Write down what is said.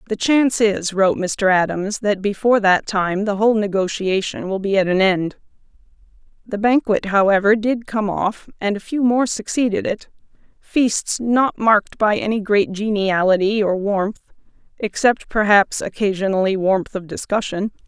The chance is, wrote Mr. Adams, that before that time the whole negotiation will be at an end. The banquet, however, did come off, and a few more succeeded it, feasts not marked by any great geniality or warmth, except perhaps occasionally warmth of discussion.